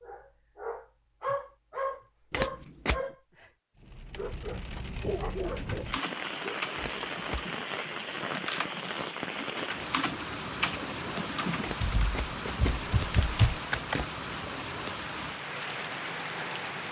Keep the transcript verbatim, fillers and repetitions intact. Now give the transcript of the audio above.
(no speech)